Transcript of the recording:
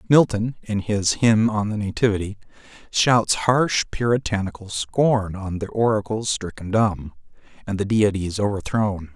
Milton, in his Hymn on the Nativity, shouts harsh puritanical scorn on the oracles stricken dumb, and the deities overthrown.